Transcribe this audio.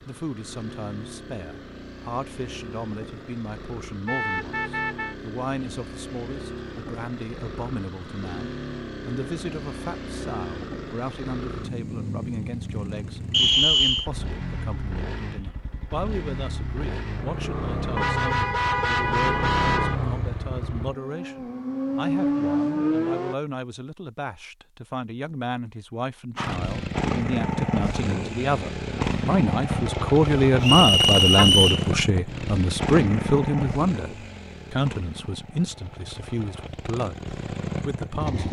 The food is sometimes spare. Hard fish and omelette have been my portion more than once. The wine is of the smallest, the brandy abominable to man, and the visit of a fat sow, grouting under the table and rubbing against your legs, is no impossible accompaniment to dinner. While we were thus agreeing, what should my tongue sound with a word of moderation? I had one, and I will own I was a little abashed to find a young man and his wife and child in the act of mounting into the other. My knife was cordially admired by the landlord of Boucher, and the spring filled him with wonder. Countenance was instantly suffused with blood. With the palms